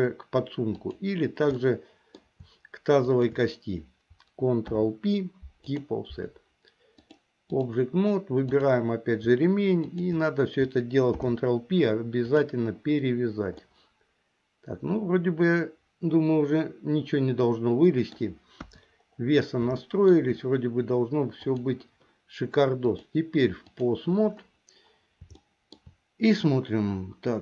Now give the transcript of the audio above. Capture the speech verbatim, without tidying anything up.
к подсумку или также к тазовой кости. контрол пи, Keep Offset. Object Mode, выбираем опять же ремень, и надо все это дело контрол пи обязательно перевязать. Так, ну вроде бы, думаю, уже ничего не должно вылезти. Веса настроились, вроде бы должно все быть шикардос. Теперь в Pose Mode и смотрим. Так,